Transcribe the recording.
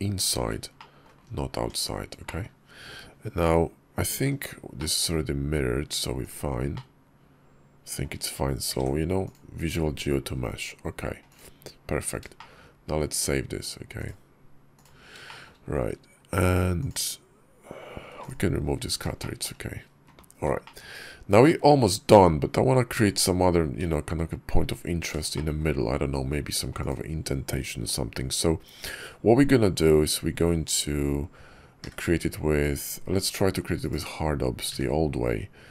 inside, not outside, okay? And now, I think this is already mirrored, so we're fine. I think it's fine, so, you know, Visual Geo to mesh, okay, perfect. Now let's save this, okay? Right, and we can remove this cutter, it's okay. Alright, now we're almost done, but I want to create some other, you know, kind of a point of interest in the middle. I don't know, maybe some kind of indentation or something. So what we're going to do is we're going to create it with, let's try to create it with hard obs the old way.